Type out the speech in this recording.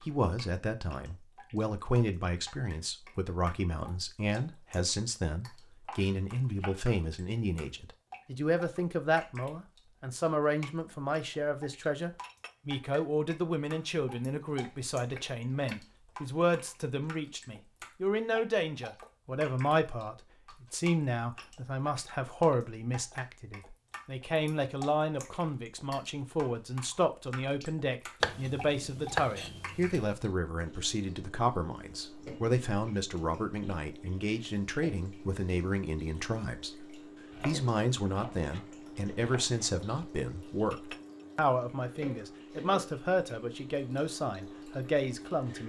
He was, at that time, well acquainted by experience with the Rocky Mountains and has since then gained an enviable fame as an Indian agent. Did you ever think of that, Moa? And some arrangement for my share of this treasure? Miko ordered the women and children in a group beside the chained men, whose words to them reached me. You're in no danger. Whatever my part, it seemed now that I must have horribly misacted it. They came like a line of convicts marching forwards and stopped on the open deck near the base of the turret. Here they left the river and proceeded to the copper mines, where they found Mr. Robert McKnight engaged in trading with the neighboring Indian tribes. These mines were not then, and ever since have not been, worked. Power of my fingers. It must have hurt her, but she gave no sign. Her gaze clung to me.